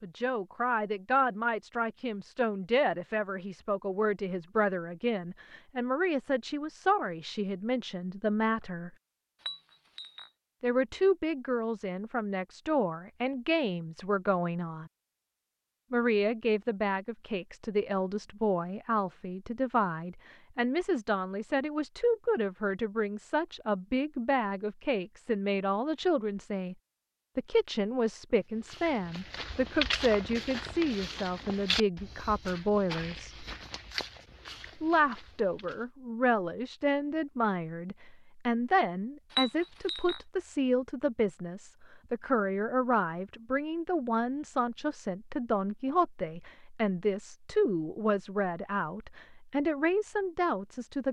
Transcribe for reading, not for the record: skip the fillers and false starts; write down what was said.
But Joe cried that God might strike him stone dead if ever he spoke a word to his brother again, and Maria said she was sorry she had mentioned the matter. There were 2 big girls in from next door, and games were going on. Maria gave the bag of cakes to the eldest boy, Alfie, to divide, and Mrs. Donnelly said it was too good of her to bring such a big bag of cakes, and made all the children say, "The kitchen was spick and span. The cook said you could see yourself in the big copper boilers." Laughed over, relished, and admired, and then, as if to put the seal to the business, the courier arrived, bringing the one Sancho sent to Don Quixote, and this, too, was read out, and it raised some doubts as to the